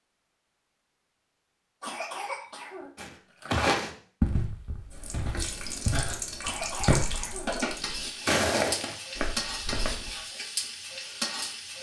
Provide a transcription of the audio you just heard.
(no speech)